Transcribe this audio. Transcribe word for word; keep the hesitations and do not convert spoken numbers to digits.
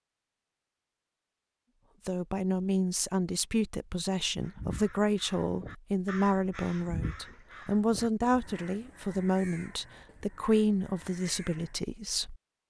though by no means undisputed possession of the Great Hall in the Marylebone Road, and was undoubtedly, for the moment, the queen of the Disabilities.